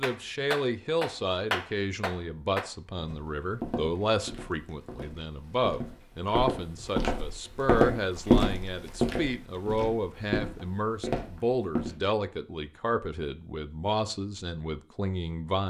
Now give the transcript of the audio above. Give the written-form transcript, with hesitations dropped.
The shaly hillside occasionally abuts upon the river, though less frequently than above. And often such a spur has lying at its feet a row of half-immersed boulders delicately carpeted with mosses and with clinging vines.